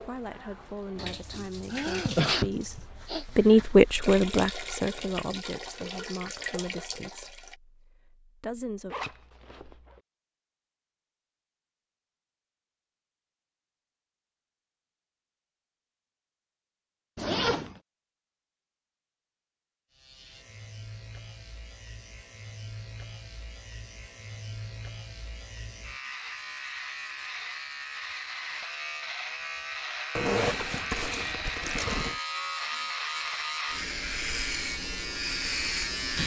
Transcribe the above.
Twilight had fallen by the time they came to the trees, beneath which were the black circular objects they had marked from a distance. Dozens of